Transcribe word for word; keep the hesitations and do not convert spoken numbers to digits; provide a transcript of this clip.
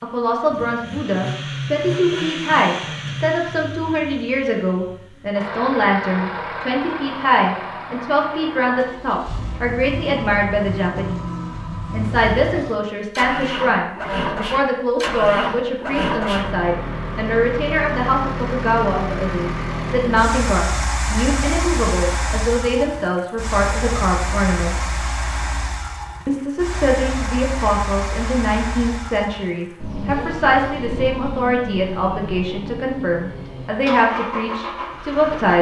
A colossal bronze Buddha, twenty-two feet high, set up some two hundred years ago, then a stone lantern, twenty feet high and twelve feet round at the top, are greatly admired by the Japanese. Inside this enclosure stands a shrine, before the closed door of which a priest on one side and a retainer of the house of Tokugawa on the other sit mounting guard, mute and immovable, as though they themselves were part of the carved ornament. Since the successors of the apostles in the nineteenth century have precisely the same authority and obligation to confirm as they have to preach, to baptize,